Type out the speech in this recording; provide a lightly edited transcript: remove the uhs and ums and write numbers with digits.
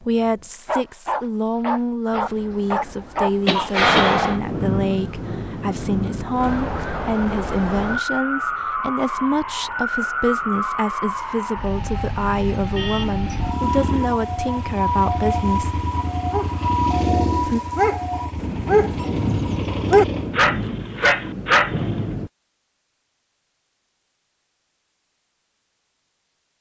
We had 6 long, lovely weeks of daily association at the lake. I've seen his home and his inventions, and as much of his business as is visible to the eye of a woman who doesn't know a tinker about business.